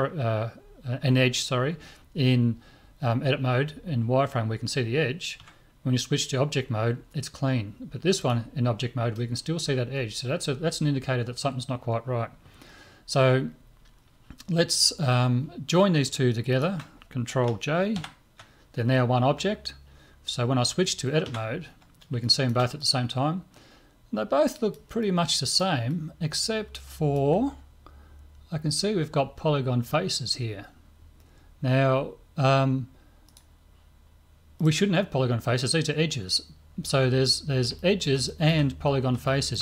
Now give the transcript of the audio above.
an edge, in edit mode in wireframe, we can see the edge. When you switch to object mode, it's clean. But this one in object mode, we can still see that edge. So that's an indicator that something's not quite right. So let's join these two together. Control J. They're now one object. So when I switch to edit mode, we can see them both at the same time. And they both look pretty much the same, except for I can see we've got polygon faces here. Now, we shouldn't have polygon faces, these are edges. So there's edges and polygon faces.